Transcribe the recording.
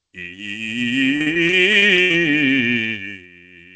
(no speech)